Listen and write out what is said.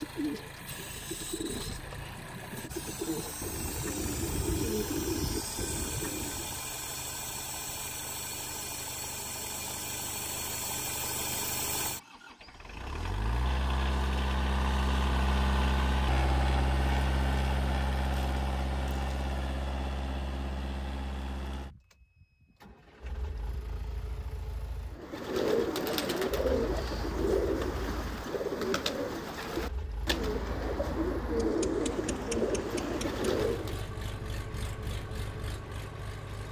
(no speech)